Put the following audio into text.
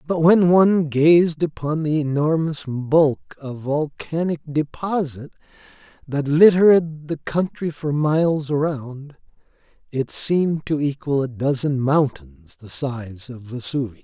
But when one gazed upon the enormous bulk of volcanic deposit that littered the country for miles around, it seemed to equal a dozen mountains the size of Vesuvius.